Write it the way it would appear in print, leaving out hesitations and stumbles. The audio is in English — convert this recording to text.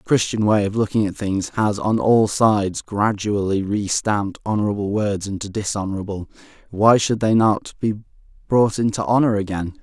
Christian way of looking at things has on all sides gradually re-stamped honourable words into dishonourable. Why should they not be brought into honour again?